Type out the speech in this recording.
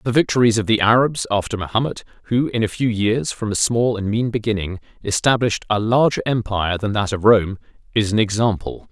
The victories of the Arabs after Muhammad, who in a few years from a small and mean beginning established a larger empire than that of Rome, is an example.